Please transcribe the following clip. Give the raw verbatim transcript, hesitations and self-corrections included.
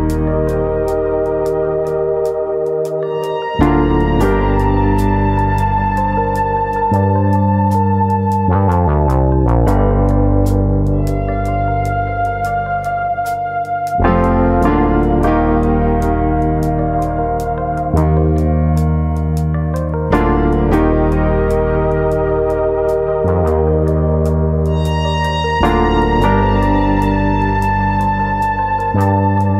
(no speech)